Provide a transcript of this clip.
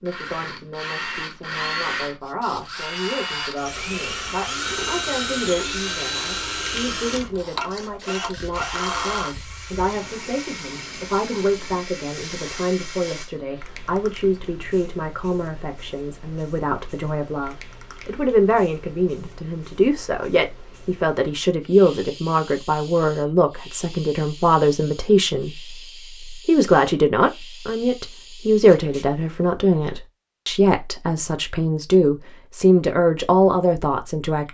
Mr. Thornton then must be somewhere not very far off, for he isn't about here. But I sent him this and that. He believed me that I might make his lot less hard, and I have forsaken him. If I could wake back again into the time before yesterday, I would choose to be true to my calmer affections and live without the joy of love. It would have been very inconvenient to him to do so, yet he felt that he should have yielded if Margaret by word or look had seconded her father's invitation. He was glad she did not, and yet he was irritated at her for not doing it. Yet, as such pains do, seemed to urge all other thoughts into activity.